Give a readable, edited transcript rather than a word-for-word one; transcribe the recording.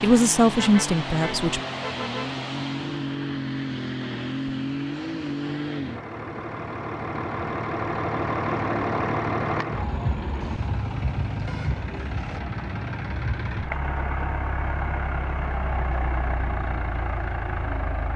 It was a selfish instinct, perhaps, which